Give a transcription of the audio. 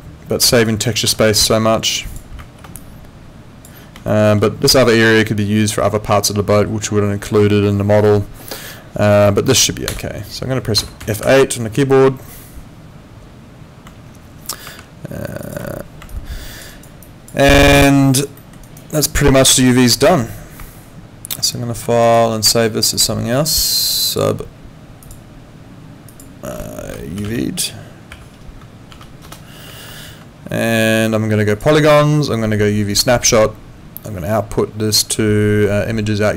but saving texture space so much. But this other area could be used for other parts of the boat which wouldn't include it in the model, but this should be okay. So I'm going to press F8 on the keyboard. And that's pretty much the UVs done. So I'm going to file and save this as something else. Sub UV'd. And I'm going to go polygons. I'm going to go UV snapshot. I'm going to output this to images out